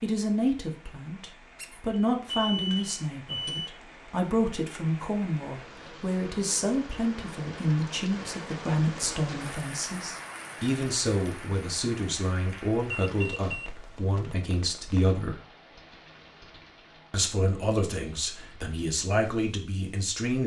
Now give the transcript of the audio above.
It is a native plant, but not found in this neighbourhood. I brought it from Cornwall, where it is so plentiful in the chinks of the granite stone fences. Even so were the suitors lying all huddled up, one against the other. As for in other things, then he is likely to be in stream